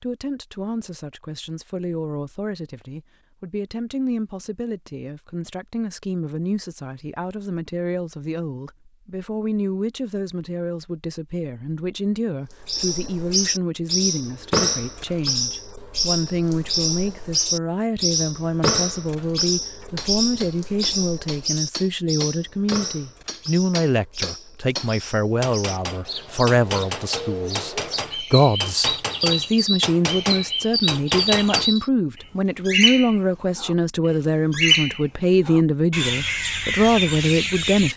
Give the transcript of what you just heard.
To attempt to answer such questions fully or authoritatively would be attempting the impossibility of constructing a scheme of a new society out of the materials of the old, before we knew which of those materials would disappear and which endure through the evolution which is leading us to the great change. One thing which will make this variety of employment possible will be the form that education will take in a socially ordered community. New when I lecture, take my farewell rather, forever of the schools. Gods! Whereas these machines would most certainly be very much improved, when it was no longer a question as to whether their improvement would pay the individual, but rather whether it would benefit